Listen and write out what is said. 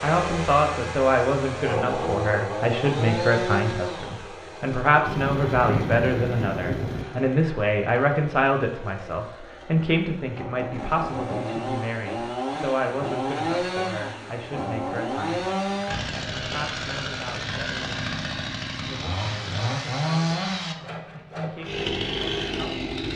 I often thought that though I wasn't good enough for her, I should make her a kind husband, and perhaps know her value better than another, and in this way I reconciled it to myself, and came to think it might be possible that we should be married. Though I wasn't good enough for her, I should make her a kind husband, and perhaps know her value better than another.